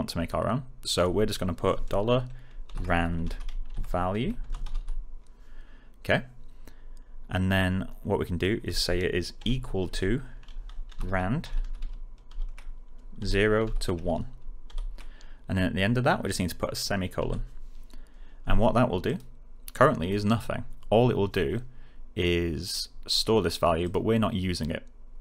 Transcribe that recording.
to make our own. So we're just going to put $rand value. Okay. And then what we can do is say it is equal to rand 0 to 1. And then at the end of that, we just need to put a semicolon. And what that will do currently is nothing. All it will do is store this value, but we're not using it.